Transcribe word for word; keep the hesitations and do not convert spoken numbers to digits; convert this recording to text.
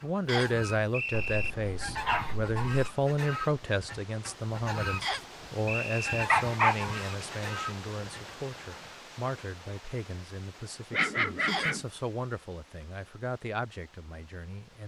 I wondered as I looked at that face whether he had fallen in protest against the Mohammedans, or, as have so many in a Spanish endurance of torture, martyred by pagans in the Pacific Sea. Because of so wonderful a thing, I forgot the object of my journey, and